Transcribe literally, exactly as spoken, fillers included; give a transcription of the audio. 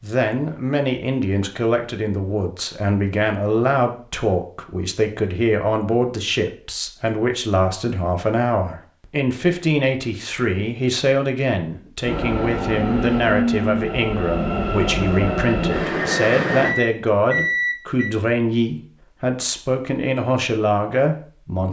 Then many Indians collected in the woods and began a loud talk which they could hear on board the ships, and which lasted half an hour. In fifteen eighty-three he sailed again, taking with him the narrative of Ingram, which he reprinted, said that their god, Cudraigny, had spoken in Hochelaga, Mont